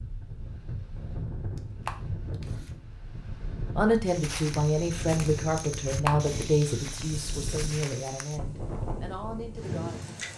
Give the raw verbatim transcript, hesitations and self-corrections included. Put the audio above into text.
Unattended to by any friendly carpenter now that the days of its use were so nearly at an end, and on into the garden.